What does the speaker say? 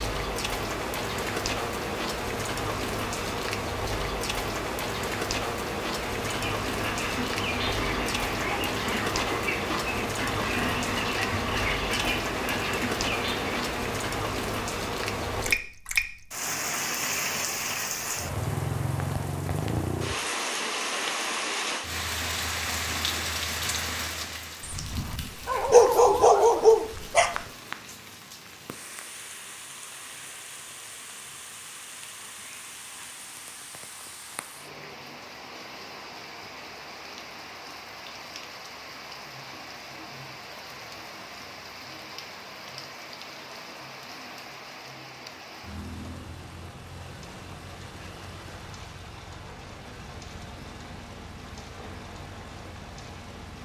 (no speech)